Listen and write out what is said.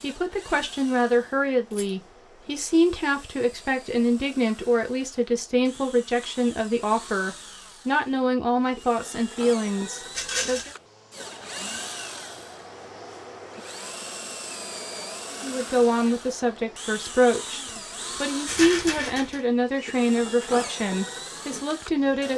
He put the question rather hurriedly. He seemed half to expect an indignant or at least a disdainful rejection of the offer, not knowing all my thoughts and feelings. He would go on with the subject first broached, but he seemed to have entered another train of reflection. His look denoted a